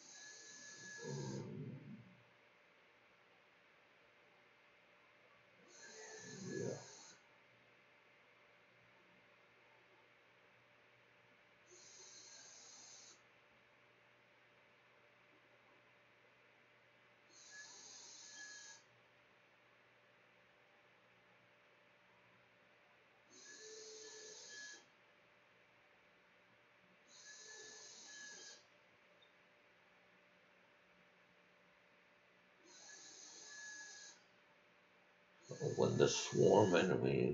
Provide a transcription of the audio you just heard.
When the swarm enemy